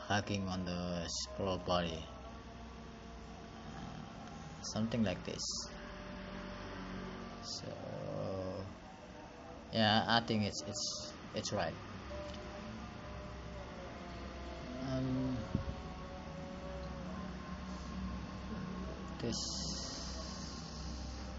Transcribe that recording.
hugging on the squirrel body, something like this. So yeah, I think it's right. This